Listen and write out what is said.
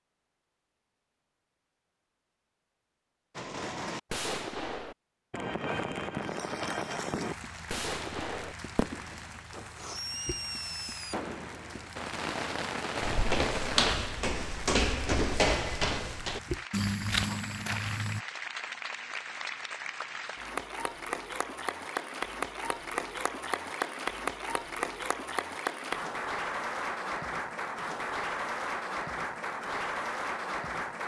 (no speech)